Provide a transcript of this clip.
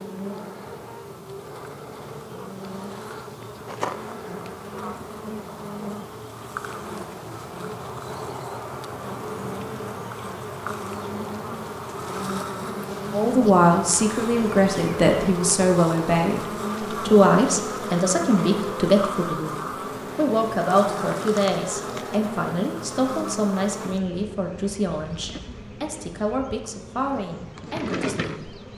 All the while secretly regretted that he was so well obeyed. 2 eyes and a sucking beak to get food with. We walk about for a few days, and finally stop on some nice green leaf or juicy orange, and stick our beaks far in, and go to sleep.